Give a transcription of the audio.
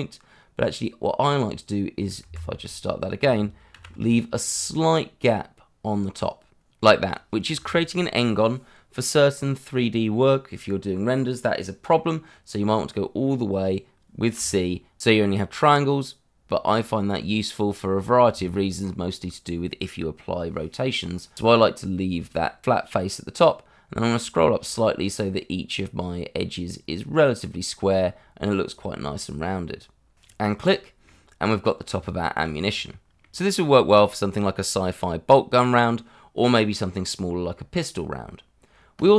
But actually what I like to do is, if I just start that again, leave a slight gap on the top, like that, which is creating an n-gon. For certain 3D work, if you're doing renders, that is a problem, so you might want to go all the way with C, so you only have triangles, but I find that useful for a variety of reasons, mostly to do with if you apply rotations. So I like to leave that flat face at the top, and then I'm going to scroll up slightly so that each of my edges is relatively square, and it looks quite nice and rounded. And click, and we've got the top of our ammunition. So this will work well for something like a sci-fi bolt gun round, or maybe something smaller like a pistol round. We